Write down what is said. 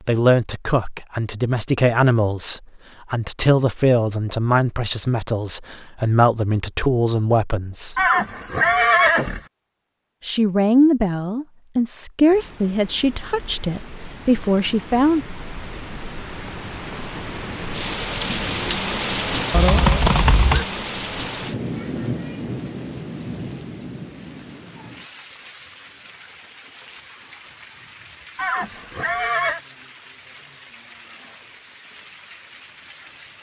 They learned to cook and to domesticate animals, and to till the fields and to mine precious metals and melt them into tools and weapons. She rang the bell, and scarcely had she touched it before she found